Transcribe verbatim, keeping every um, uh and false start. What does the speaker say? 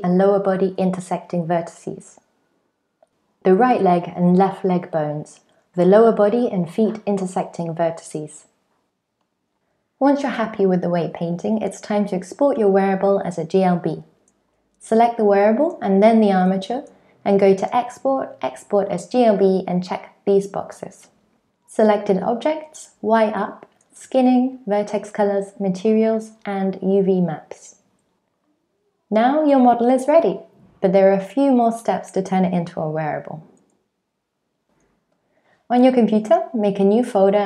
and lower body intersecting vertices. The right leg and left leg bones, the lower body and feet intersecting vertices. Once you're happy with the weight painting, it's time to export your wearable as a G L B. Select the wearable and then the armature, and go to Export, Export as G L B and check these boxes. Selected objects, Y up, skinning, vertex colors, materials, and U V maps. Now your model is ready, but there are a few more steps to turn it into a wearable. On your computer, make a new folder